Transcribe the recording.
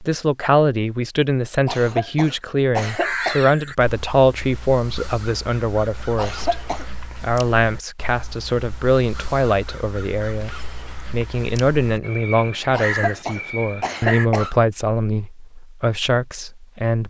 this locality, we stood in the center of a huge clearing, surrounded by the tall tree forms of this underwater forest. Our lamps cast a sort of brilliant twilight over the area, making inordinately long shadows on the sea floor. Nemo replied solemnly, "Of sharks and